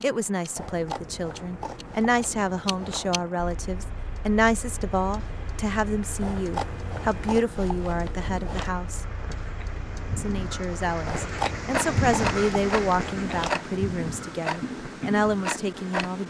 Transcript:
It was nice to play with the children, and nice to have a home to show our relatives, and nicest of all, to have them see you, how beautiful you are at the head of the house. So nature is Ellen's, and so presently they were walking about the pretty rooms together, and Ellen was taking in all the